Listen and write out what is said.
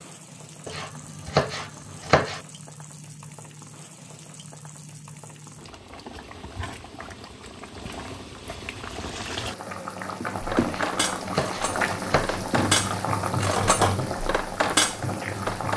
(no speech)